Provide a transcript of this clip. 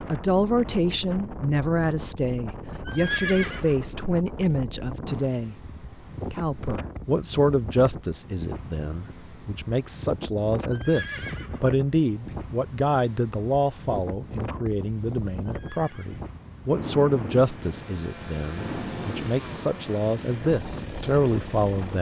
A dull rotation, never at a stay. Yesterday's face, twin image of today. Cowper. What sort of justice is it, then, which makes such laws as this? But indeed, what guide did the law follow in creating the domain of property? What sort of justice is it, then, which makes such laws as this? It necessarily followed